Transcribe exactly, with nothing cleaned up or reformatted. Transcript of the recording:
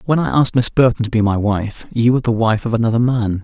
When I asked Miss Burton to be my wife, you were the wife of another man.